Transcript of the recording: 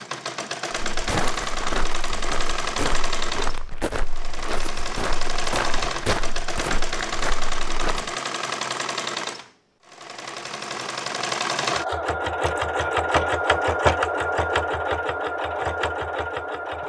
(no speech)